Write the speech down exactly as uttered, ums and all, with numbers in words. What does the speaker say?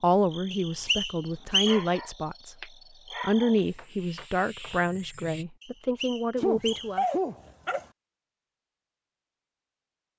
All over he was speckled with tiny light spots. Underneath he was dark brownish gray. But thinking what it will be to us,